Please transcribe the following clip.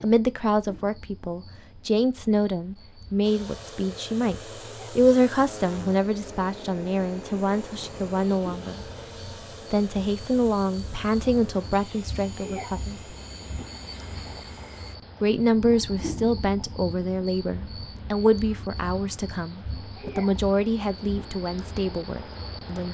Amid the crowds of work people, Jane Snowdon made what speed she might. It was her custom, whenever dispatched on an errand, to run till she could run no longer, then to hasten along, panting until breath and strength were recovered. Great numbers were still bent over their labor, and would be for hours to come, but the majority had leave to wend stable work,